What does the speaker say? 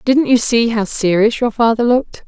Didn't you see how serious your father looked?